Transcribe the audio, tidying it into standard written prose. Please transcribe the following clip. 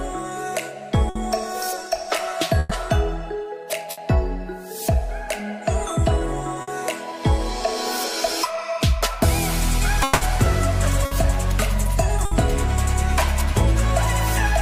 (no speech)